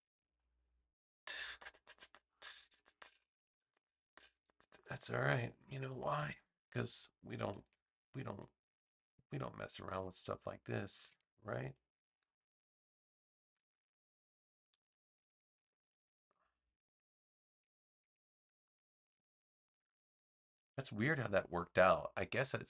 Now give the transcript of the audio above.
That's all right. You know why? Because we don't mess around with stuff like this, right? That's weird how that worked out. I guess